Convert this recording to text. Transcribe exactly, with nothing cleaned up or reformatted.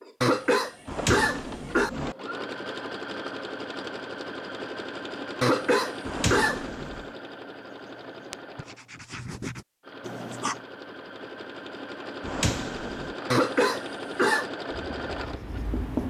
(no speech)